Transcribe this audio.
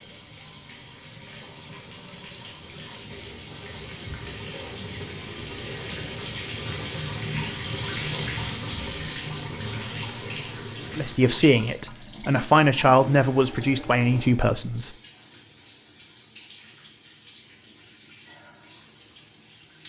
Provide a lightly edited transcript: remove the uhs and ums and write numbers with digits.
Felicity of seeing it, and a finer child never was produced by any two persons.